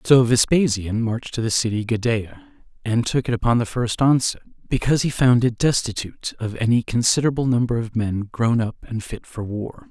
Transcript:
So Vespasian marched to the city Gadara, and took it upon the first onset, because he found it destitute of any considerable number of men grown up and fit for war.